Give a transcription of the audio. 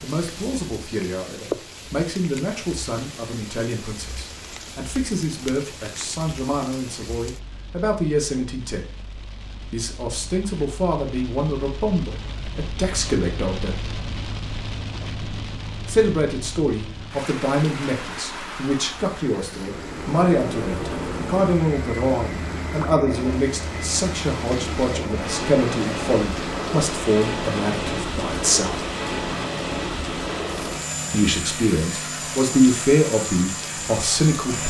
The most plausible theory, however, makes him the natural son of an Italian princess and fixes his birth at San Germano in Savoy about the year 1710. His ostensible father being one Rotondo, a tax collector of that celebrated story of the diamond necklace in which Cagliostro, Maria Antonietta, Cardinal Verona and others were mixed in such a hodgepodge of rascality and folly must form a narrative by itself. New Shakespearean was the affair of the arsenical